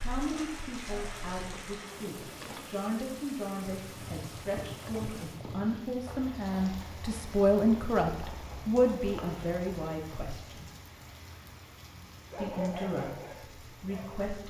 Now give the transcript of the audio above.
How many people out of the sea? Jarndyce had stretched forth his unwholesome hand to spoil and corrupt would be a very wide question. The interrupt. Request